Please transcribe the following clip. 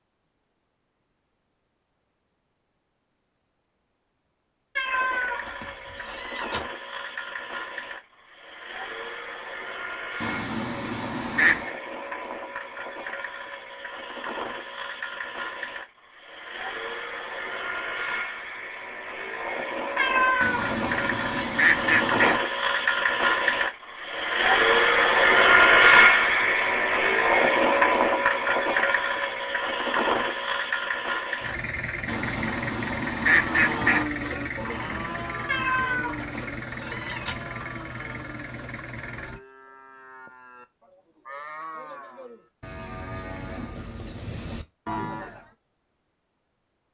(no speech)